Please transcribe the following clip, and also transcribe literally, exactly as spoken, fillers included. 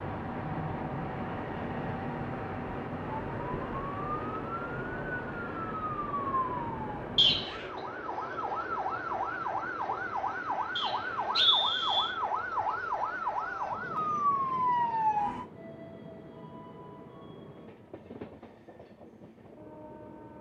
(no speech)